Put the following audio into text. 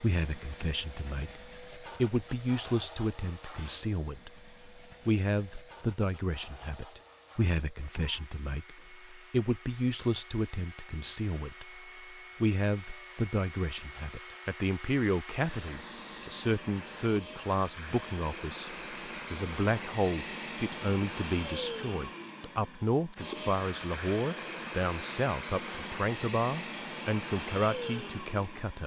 We have a confession to make. It would be useless to attempt concealment. We have the digression habit. We have a confession to make. It would be useless to attempt concealment. We have the digression habit. At the Imperial Capital, a certain third-class booking office is a black hole fit only to be destroyed. Up north as far as Lahore, down south up to Tranquebar, and from Karachi to Calcutta.